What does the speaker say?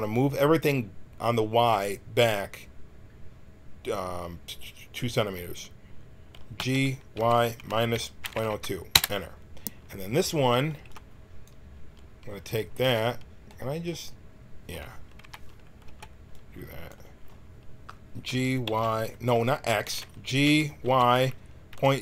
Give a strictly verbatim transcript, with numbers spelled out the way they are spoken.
move everything on the Y back um, two centimeters. G, Y, minus zero point zero two. Enter. And then this one, I'm going to take that. Can I just, yeah, do that. G, Y, no, not X. G, Y,